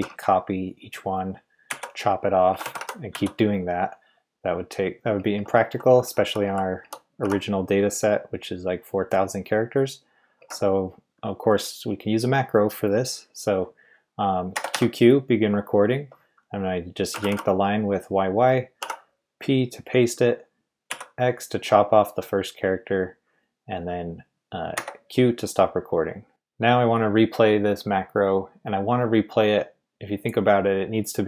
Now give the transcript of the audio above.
you can copy each one, chop it off, and keep doing that. That would be impractical, especially on our original data set, which is like 4,000 characters. So of course we can use a macro for this. So QQ, begin recording, and I just yank the line with YY, P to paste it, X to chop off the first character, and then Q to stop recording. Now I want to replay this macro, and I want to replay it. If you think about it, it needs to